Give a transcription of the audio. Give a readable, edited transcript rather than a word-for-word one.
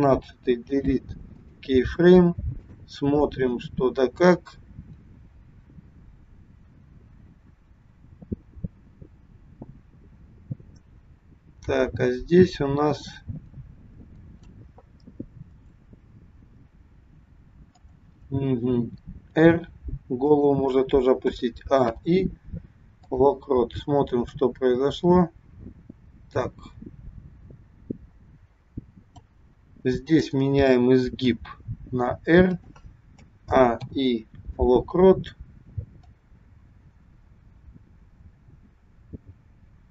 15 delete keyframe. Смотрим, что да как. Так, а здесь у нас R. Голову можно тоже опустить. А, и локрот. Смотрим, что произошло. Так. Здесь меняем изгиб на R. А, и локрот.